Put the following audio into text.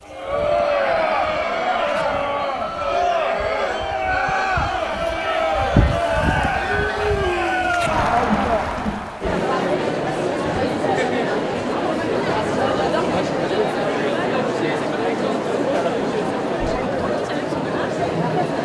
(no speech)